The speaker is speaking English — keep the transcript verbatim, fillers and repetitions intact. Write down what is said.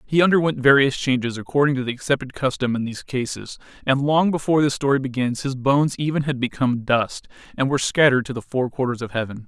He underwent various changes according to the accepted custom in these cases, and long before this story begins, his bones even had become dust and were scattered to the four quarters of heaven.